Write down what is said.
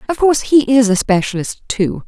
Of course, he is a specialist too.